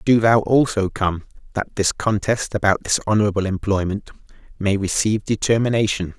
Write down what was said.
Do thou also come, that this contest about this honourable employment may receive determination,